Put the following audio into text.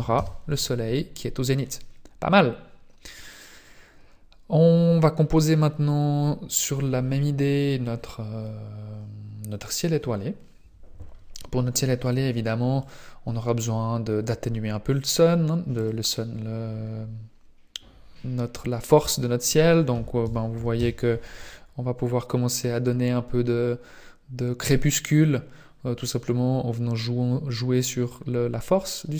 aura le soleil qui est au zénith. Pas mal. On va composer maintenant sur la même idée notre ciel étoilé. Pour notre ciel étoilé, évidemment, on aura besoin d'atténuer un peu le sun, la force de notre ciel. Donc, vous voyez que on va pouvoir commencer à donner un peu de crépuscule, tout simplement en venant jouer sur la force du